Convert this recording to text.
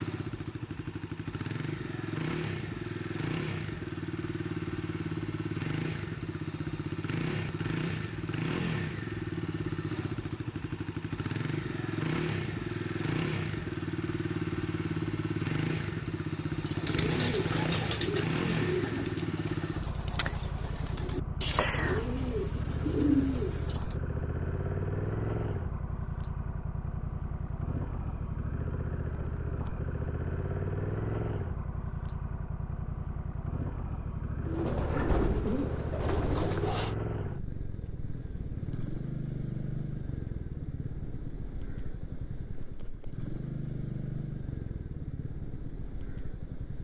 (no speech)